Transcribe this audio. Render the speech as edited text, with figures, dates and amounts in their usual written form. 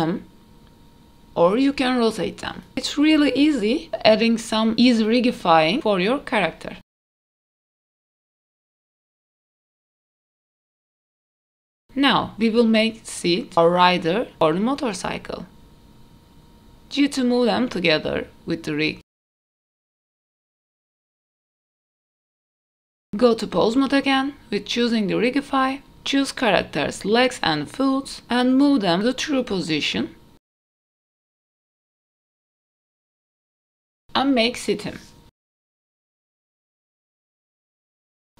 them, or you can rotate them. It's really easy, adding some easy rigifying for your character. Now we will make seat or rider or the motorcycle. Due to move them together with the rig. Go to pose mode again with choosing the rigify, choose character's legs and foot and move them to the true position and make sit him.